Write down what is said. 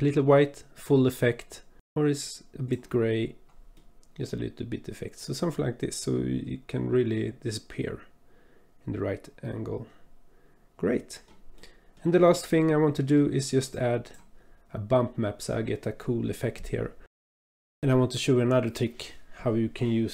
a little white, full effect, or is a bit gray, just a little bit effect. So something like this, so it can really disappear in the right angle. Great. And the last thing I want to do is just add a bump map, so I get a cool effect here. And I want to show you another trick how you can use